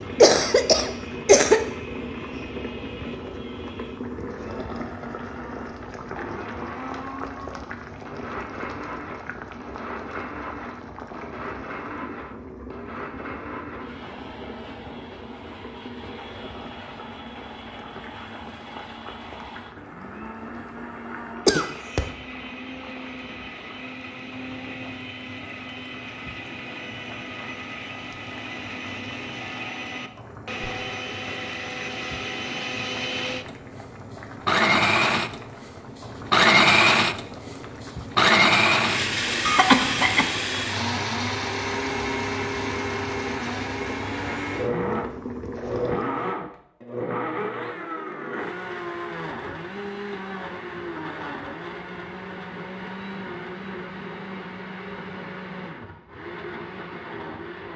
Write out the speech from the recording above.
(no speech)